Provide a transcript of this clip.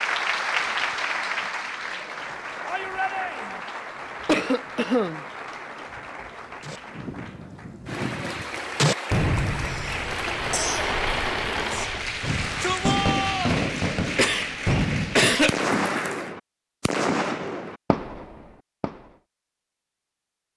Are you ready?